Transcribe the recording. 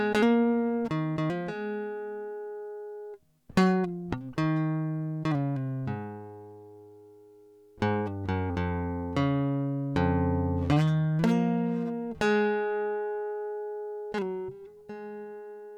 (no speech)